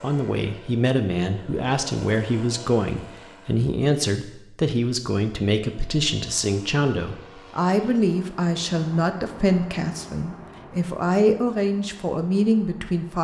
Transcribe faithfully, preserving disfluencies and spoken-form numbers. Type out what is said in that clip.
On the way, he met a man who asked him where he was going, and he answered that he was going to make a petition to sing Chando. I believe I shall not offend Catherine if I arrange for a meeting between